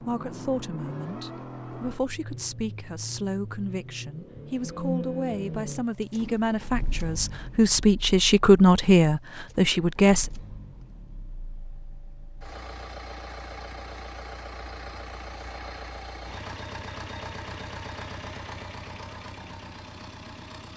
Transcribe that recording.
Margaret thought a moment. Before she could speak her slow conviction, he was called away by some of the eager manufacturers whose speeches she could not hear, though she would guess.